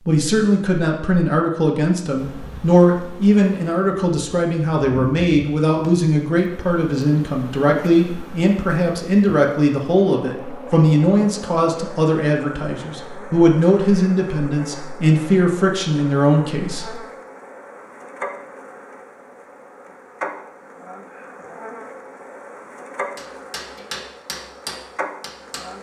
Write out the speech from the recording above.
Well, he certainly could not print an article against them, nor even an article describing how they were made, without losing a great part of his income directly and perhaps indirectly the whole of it, from the annoyance caused to other advertisers, who would note his independence and fear friction in their own case.